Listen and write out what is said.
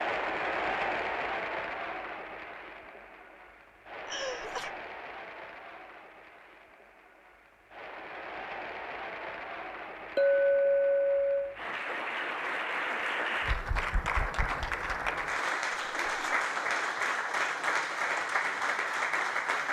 (no speech)